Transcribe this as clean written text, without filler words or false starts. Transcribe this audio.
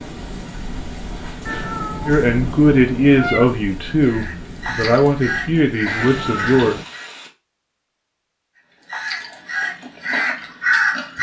And good it is of you, too, but I want to hear these lips of yours.